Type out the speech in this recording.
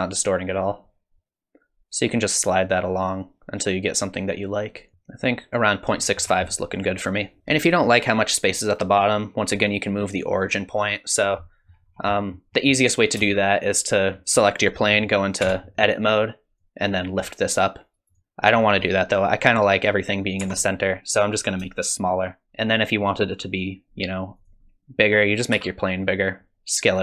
not distorting at all. So you can just slide that along until you get something that you like. I think around 0.65 is looking good for me. And if you don't like how much space is at the bottom, once again, you can move the origin point. So the easiest way to do that is to select your plane, go into edit mode, and then lift this up. I don't want to do that though. I kind of like everything being in the center, so I'm just going to make this smaller. And then if you wanted it to be, you know, bigger, you just make your plane bigger, scale it